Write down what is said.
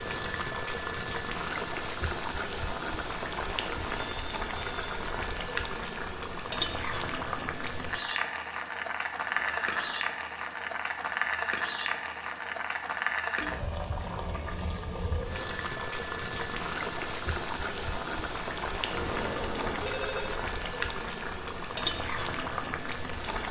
(no speech)